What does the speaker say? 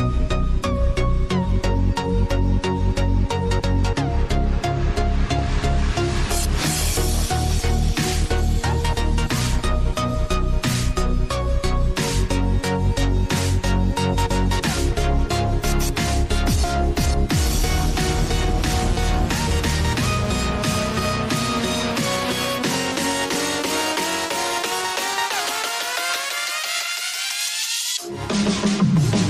(no speech)